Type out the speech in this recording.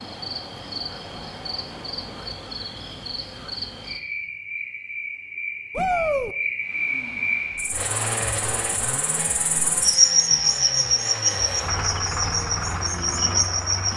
(no speech)